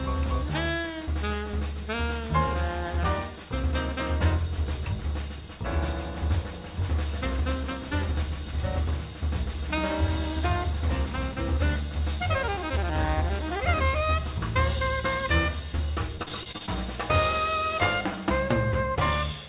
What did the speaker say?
(no speech)